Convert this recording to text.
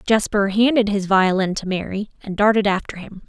Jesper handed his violin to Mary and darted after him.